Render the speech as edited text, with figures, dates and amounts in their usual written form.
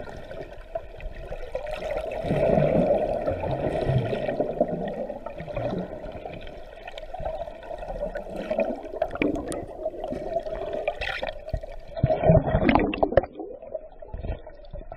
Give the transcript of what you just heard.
(no speech)